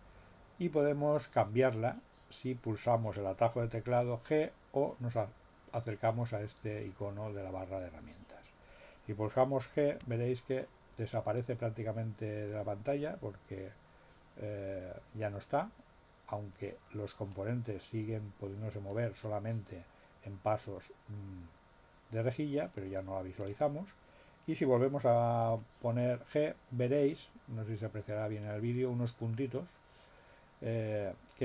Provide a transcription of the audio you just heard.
y podemos cambiarla si pulsamos el atajo de teclado G o nos acercamos a este icono de la barra de herramientas. Si pulsamos G veréis que desaparece prácticamente de la pantalla porque ya no está, aunque los componentes siguen pudiéndose mover solamente en pasos de rejilla, pero ya no la visualizamos. Y si volvemos a poner G veréis, no sé si se apreciará bien en el vídeo, unos puntitos que